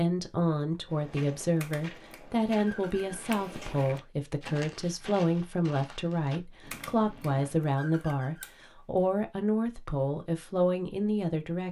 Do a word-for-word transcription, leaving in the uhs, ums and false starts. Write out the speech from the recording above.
and on toward the observer. That end will be a south pole if the current is flowing from left to right, clockwise around the bar, or a north pole if flowing in the other direction.